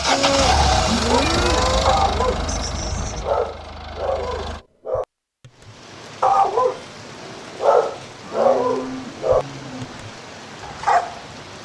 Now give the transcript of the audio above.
(no speech)